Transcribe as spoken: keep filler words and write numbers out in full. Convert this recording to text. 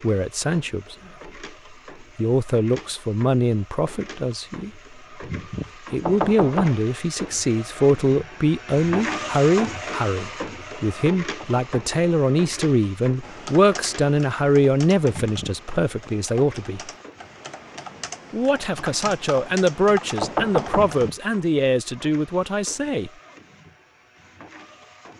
Whereat Sancho observed, "The author looks for money and profit, does he? It will be a wonder if he succeeds, for it'll be only hurry, hurry, with him like the tailor on Easter Eve, and works done in a hurry are never finished as perfectly as they ought to be." "What have Casacho and the brooches and the proverbs and the airs to do with what I say?"